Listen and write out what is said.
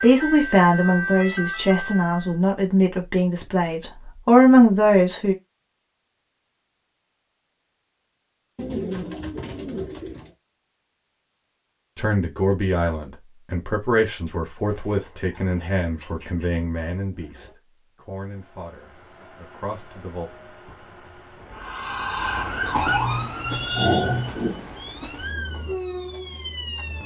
These will be found among those whose chests and arms will not admit of being displayed, or among those who turned to Gourbi Island, and preparations were forthwith taken in hand for conveying man and beast, corn and fodder, across to the Volga.